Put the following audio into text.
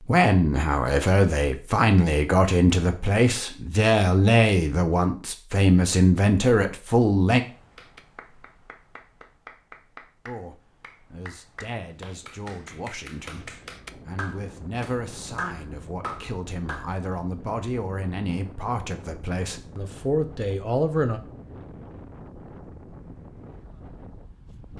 When, however, they finally got into the place, there lay the once famous inventor at full length, as dead as George Washington, and with never a sign of what killed him, either on the body or in any part of the place. The fourth day, Oliver and